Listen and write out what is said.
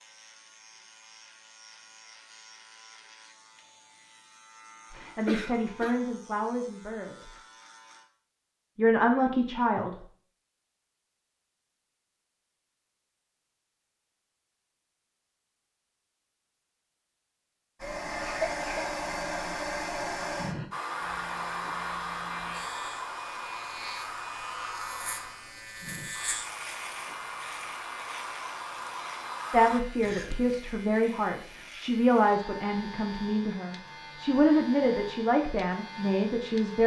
and they study ferns and flowers and birds. You're an unlucky child. Sad with fear that pierced her very heart, she realized what Anne had come to mean to her. She would have admitted that she liked Anne, nay, that she was very